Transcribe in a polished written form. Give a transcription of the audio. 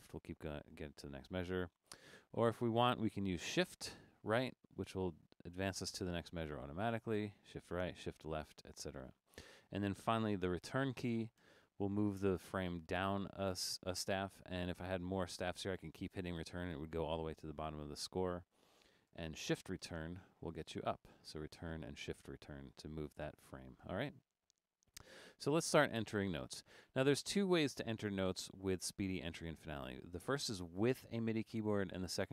we'll keep going, get to the next measure. Or if we want, we can use shift right, which will advance us to the next measure automatically. Shift right, shift left, etc. And then finally, the return key will move the frame down a staff. And if I had more staffs here, I can keep hitting return. It would go all the way to the bottom of the score. And shift return will get you up. So return and shift return to move that frame. All right. So let's start entering notes. Now there's two ways to enter notes with Speedy Entry and Finale. The first is with a MIDI keyboard, and the second